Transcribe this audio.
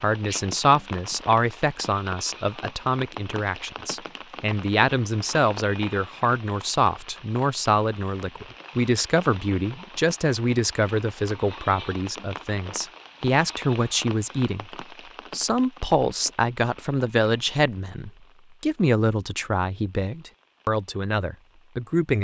Hardness and softness are effects on us of atomic interactions, and the atoms themselves are neither hard nor soft, nor solid nor liquid. We discover beauty just as we discover the physical properties of things. He asked her what she was eating. "Some pulse I got from the village headman." "Give me a little to try," he begged. Whirled to another, a grouping